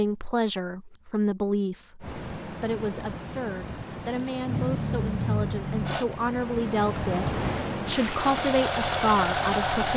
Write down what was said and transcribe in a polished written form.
pleasure from the belief that it was absurd that a man both so intelligent and so honorably dealt with should cultivate a scar out of